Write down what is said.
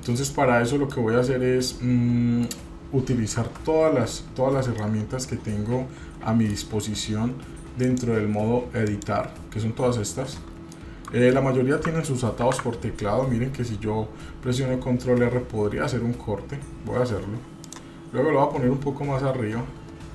Entonces para eso lo que voy a hacer es utilizar todas las herramientas que tengo a mi disposición dentro del modo editar, que son todas estas. La mayoría tienen sus atados por teclado. Miren que si yo presiono Control R podría hacer un corte. Voy a hacerlo. Luego lo voy a poner un poco más arriba